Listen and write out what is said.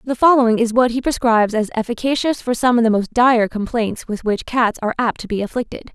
The following is what he prescribes as efficacious for some of the most dire complaints with which cats are apt to be afflicted.